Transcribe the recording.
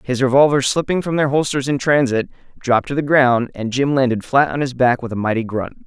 His revolvers slipping from their holsters in transit, dropped to the ground, and Jim landed flat on his back with a mighty grunt.